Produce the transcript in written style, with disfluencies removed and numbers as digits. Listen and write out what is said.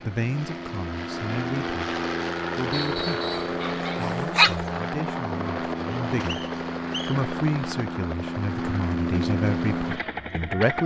The veins of commerce in a region will be replaced by additional motion and vigor from a free circulation of the commodities of every part, and directly